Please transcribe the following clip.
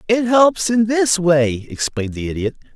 "It helps in this way," explained the idiot.